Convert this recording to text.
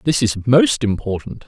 This is most important